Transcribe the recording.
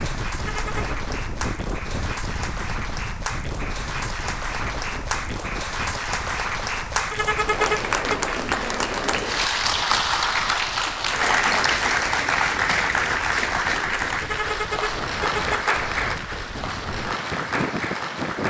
(no speech)